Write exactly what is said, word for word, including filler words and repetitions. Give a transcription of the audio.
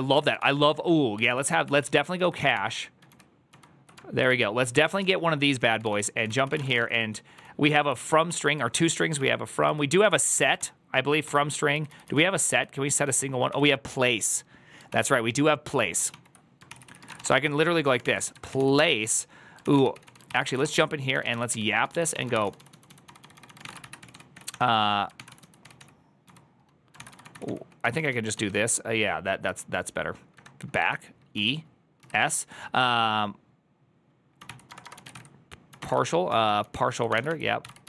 I love that. I love, oh, yeah, let's have, let's definitely go cash. There we go. Let's definitely get one of these bad boys and jump in here. And we have a from string, or two strings. We have a from. We do have a set, I believe, from string. Do we have a set? Can we set a single one? Oh, we have place. That's right. We do have place. So I can literally go like this. Place. Ooh, actually, let's jump in here and let's yap this and go. Uh, ooh, I think I can just do this. Uh, yeah, that that's that's better. Back. E. S. Um... Partial, uh, partial render, yep.